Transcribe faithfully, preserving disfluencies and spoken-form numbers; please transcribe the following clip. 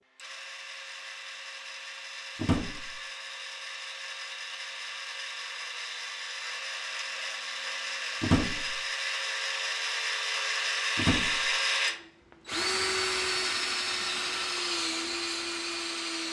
(no speech)